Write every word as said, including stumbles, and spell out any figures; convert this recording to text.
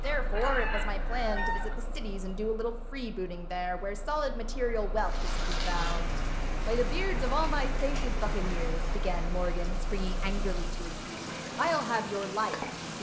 Therefore, it was my plan to visit the cities and do a little freebooting there, where solid material wealth is to be found. By the beards of all my sainted buccaneers, began Morgan, springing angrily to his feet. I'll have your life,